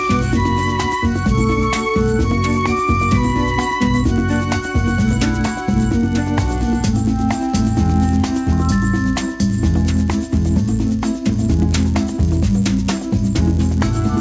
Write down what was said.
(no speech)